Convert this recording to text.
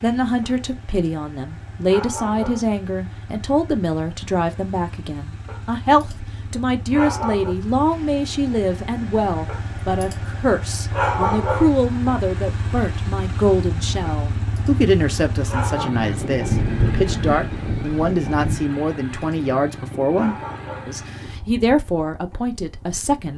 Then the hunter took pity on them, laid aside his anger, and told the miller to drive them back again. "A health to my dearest lady, long may she live and well, but a curse on the cruel mother that burnt my golden shell." Who could intercept us on such a night as this? Pitch dark, when one does not see more than 20 yards before one? He therefore appointed a second